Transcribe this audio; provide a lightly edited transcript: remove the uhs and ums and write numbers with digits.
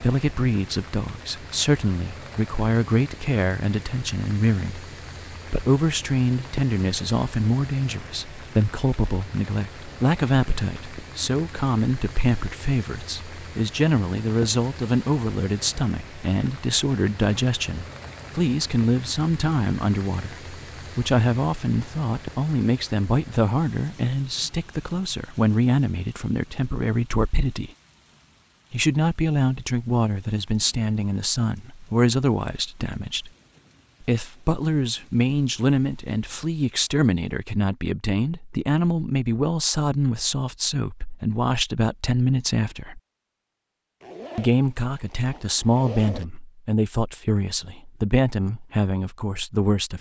Delicate breeds of dogs certainly require great care and attention in rearing, but overstrained tenderness is often more dangerous than culpable neglect. Lack of appetite, so common to pampered favorites, is generally the result of an overloaded stomach and disordered digestion. Fleas can live some time underwater, which I have often thought only makes them bite the harder and stick the closer when reanimated from their temporary torpidity. You should not be allowed to drink water that has been standing in the sun or is otherwise damaged. If Butler's mange liniment and flea exterminator cannot be obtained, the animal may be well sodden with soft soap and washed about 10 minutes after. A gamecock attacked a small bantam, and they fought furiously, the bantam having, of course, the worst of